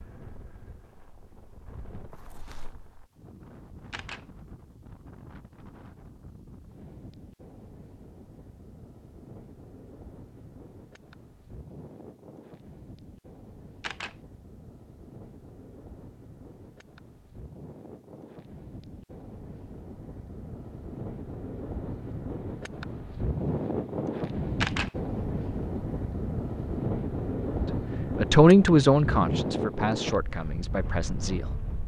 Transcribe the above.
Atoning to his own conscience for past shortcomings by present zeal.